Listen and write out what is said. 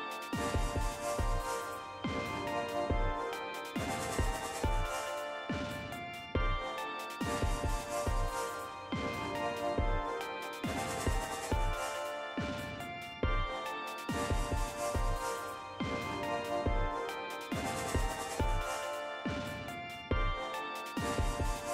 (no speech)